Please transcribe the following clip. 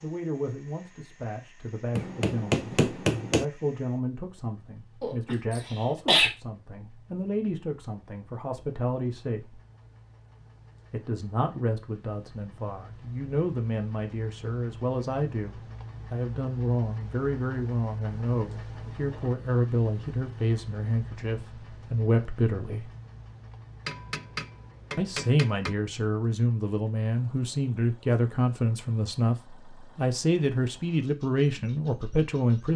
The waiter was at once dispatched to the bashful gentleman. The bashful gentleman took something. Mr. Jackson also took something, and the ladies took something for hospitality's sake. It does not rest with Dodson and Fogg. You know the men, my dear sir, as well as I do. I have done wrong, very, very wrong, I know. Here poor Arabella hid her face in her handkerchief and wept bitterly. I say, my dear sir, resumed the little man, who seemed to gather confidence from the snuff, I say that her speedy liberation, or perpetual imprisonment,